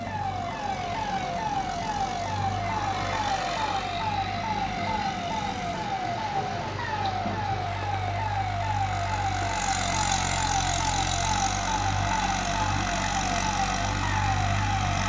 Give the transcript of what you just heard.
(no speech)